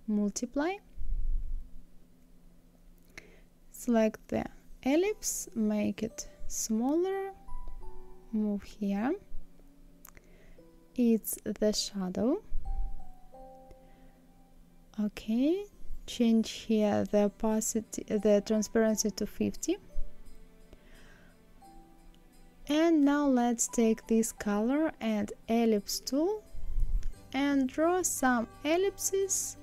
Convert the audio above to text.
multiply. Select the ellipse, make it smaller, move here. It's the shadow. Okay, change here the opacity, the transparency to 50. And now let's take this color and ellipse tool and draw some ellipses